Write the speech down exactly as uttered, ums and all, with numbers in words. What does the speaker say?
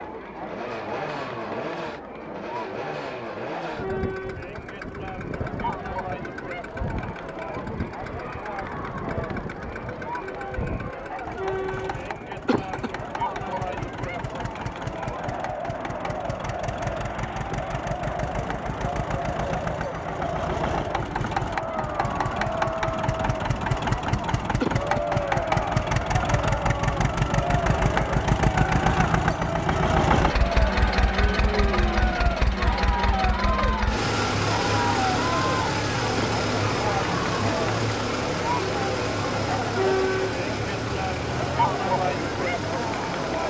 (no speech)